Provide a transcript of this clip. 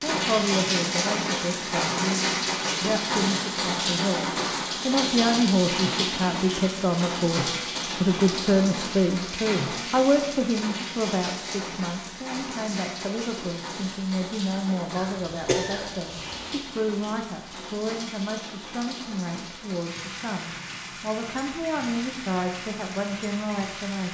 Probably like the big horses. Yep, finish the classes off. They're not the only horses that can't be kept on the course at a good turn of speed too. I worked for him for about 6 months, then he came back to Liverpool thinking there'd be no more bother about the backbone. He flew right up, scoring the most astonishing ranks towards the sun, while the company on either side set up one general acclamation.